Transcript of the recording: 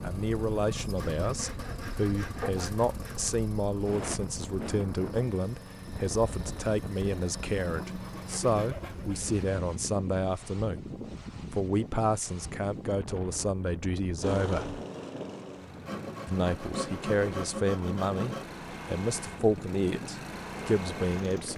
a near relation of ours, who has not seen my lord since his return to England, has offered to take me in his carriage. So we set out on Sunday afternoon, for we parsons can't go till the Sunday duty is over. Naples, he carried his family mummy and Mr. Falconet, Gibbs being absent.